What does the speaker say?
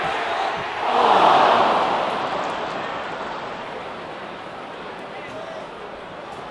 (no speech)